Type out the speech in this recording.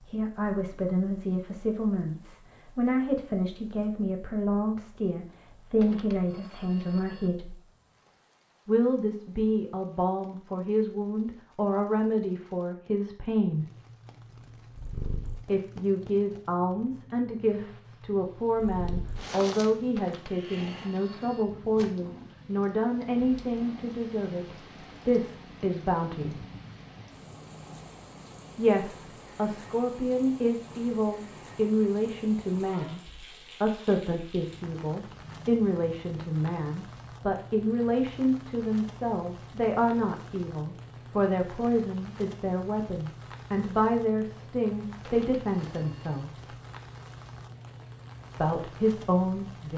Here I whispered in his ear for several minutes. When I had finished he gave me a prolonged stare, then he laid his hand on my head. "Will this be a balm for his wound or a remedy for his pain? If you give alms and gifts to a poor man, although he has taken no trouble for you, nor done anything to deserve it, this is bounty. Yes, a scorpion is evil in relation to man, a serpent is evil in relation to man, but in relation to themselves they are not evil, for their poison is their weapon, and by their sting they defend themselves. About his own